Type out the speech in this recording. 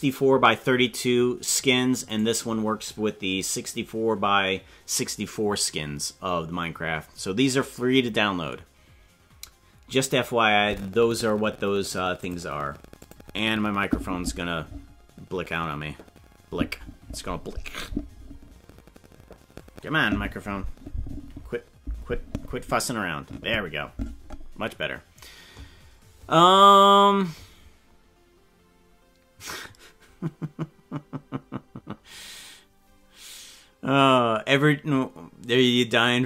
64x32 skins, and this one works with the 64x64 skins of the Minecraft. So these are free to download. Just FYI, those are what those things are. And my microphone's gonna blick out on me. Blick. It's gonna blick. Come on, microphone. Quit fussing around. There we go. Much better. Are you dying